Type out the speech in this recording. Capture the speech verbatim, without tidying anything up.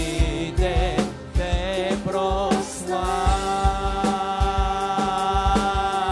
(no speech)